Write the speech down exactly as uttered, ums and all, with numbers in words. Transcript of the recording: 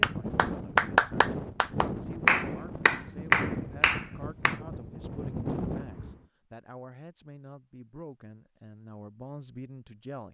Look at this. See what Mark would say when you have a car cut of his putting into the max, that our heads may not be broken and our bones beaten to jelly.